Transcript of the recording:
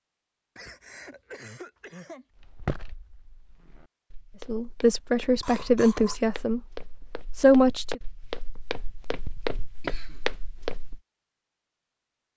This retrospective enthusiasm, so much to